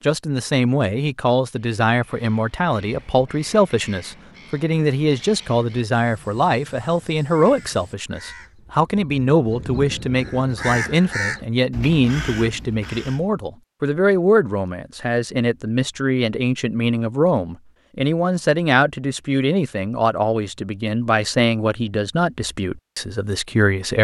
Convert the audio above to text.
Just in the same way, he calls the desire for immortality a paltry selfishness, forgetting that he has just called the desire for life a healthy and heroic selfishness. How can it be noble to wish to make one's life infinite and yet mean to wish to make it immortal? For the very word romance has in it the mystery and ancient meaning of Rome. Anyone setting out to dispute anything ought always to begin by saying what he does not dispute. Of this curious